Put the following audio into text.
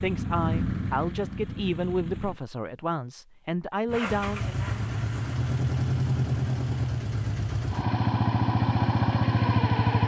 Thinks I, I'll just get even with the professor at once, and I lay down.